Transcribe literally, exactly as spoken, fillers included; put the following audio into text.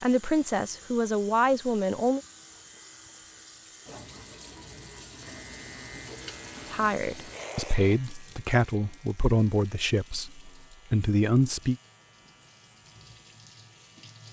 And the princess, who was a wise woman, only tired. As paid, the cattle were put on board the ships, and to the unspeakable